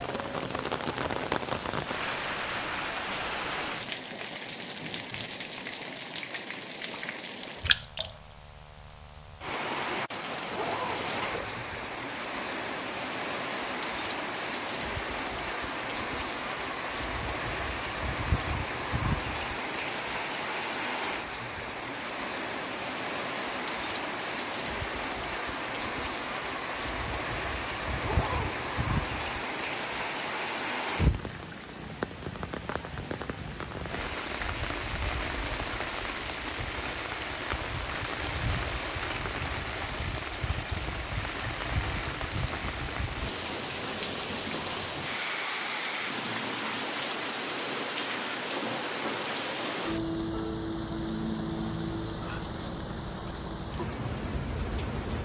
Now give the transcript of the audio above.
(no speech)